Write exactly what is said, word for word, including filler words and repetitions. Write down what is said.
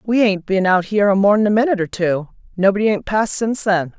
We ain't been out here a more'n a minute or two. Nobody ain't passed since then.